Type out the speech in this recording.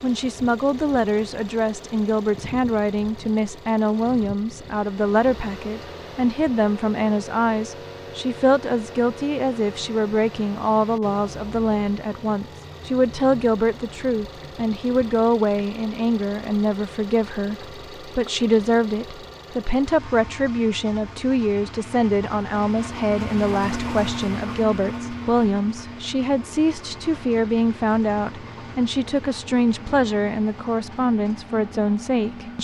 When she smuggled the letters addressed in Gilbert's handwriting to Miss Anna Williams out of the letter packet and hid them from Anna's eyes, she felt as guilty as if she were breaking all the laws of the land at once. She would tell Gilbert the truth, and he would go away in anger and never forgive her. But she deserved it. The pent-up retribution of 2 years descended on Alma's head in the last question of Gilbert's. Williams, she had ceased to fear being found out, and she took a strange pleasure in the correspondence for its own sake.